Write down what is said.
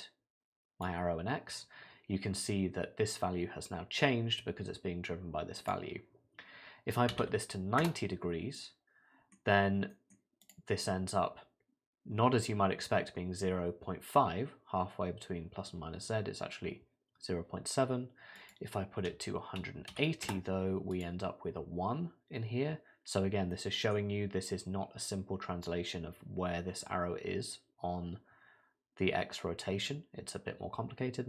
my arrow in X, you can see that this value has now changed because it's being driven by this value. If I put this to 90 degrees, then this ends up not as you might expect being 0.5, halfway between plus and minus z, it's actually 0.7. If I put it to 180 though, we end up with a 1 in here. So again, this is showing you this is not a simple translation of where this arrow is on the X rotation. It's a bit more complicated.